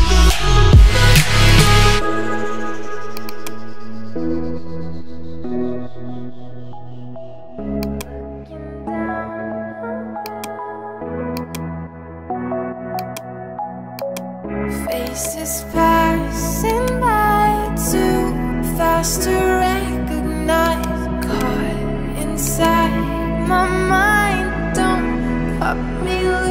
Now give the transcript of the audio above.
Faces passing by, too fast to recognize. Caught inside my mind, don't pop me.